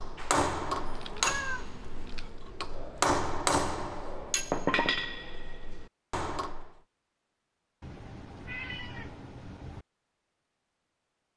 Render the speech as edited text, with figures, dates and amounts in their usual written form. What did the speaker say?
(no speech)